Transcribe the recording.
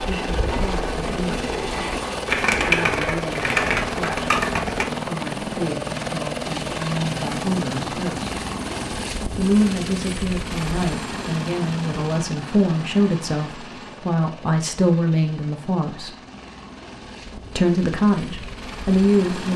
The moon had disappeared from the night, and again, with a lessened form, showed itself, while I still remained in the forest. Turned to the cottage, and the youth